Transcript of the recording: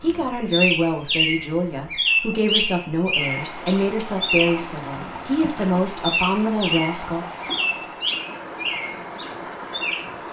He got on very well with Lady Julia, who gave herself no airs and made herself very civil. He is the most abominable rascal